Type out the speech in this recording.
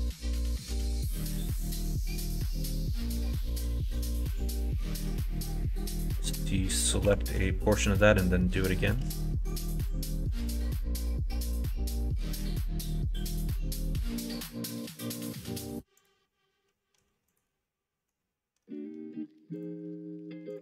So do you select a portion of that and then do it again?